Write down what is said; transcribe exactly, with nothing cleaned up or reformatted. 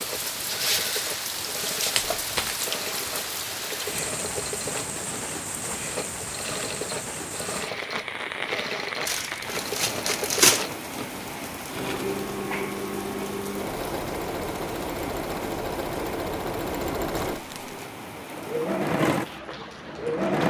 (no speech)